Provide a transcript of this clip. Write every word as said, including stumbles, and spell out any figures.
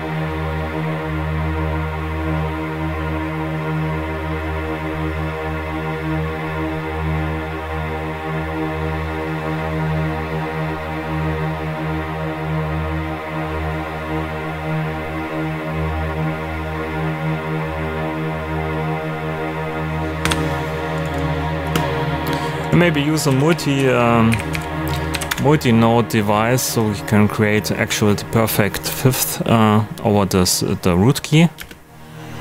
Maybe use a multi um, multi-node device so we can create actual perfect fifth uh, over this the root key.